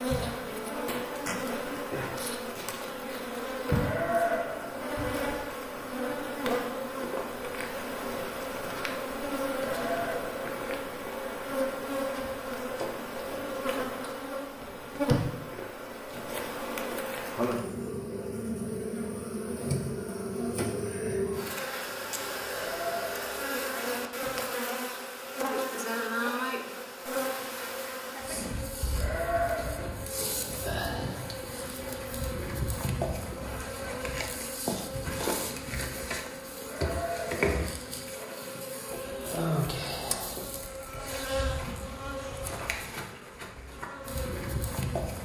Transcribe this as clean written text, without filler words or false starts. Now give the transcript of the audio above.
(no speech)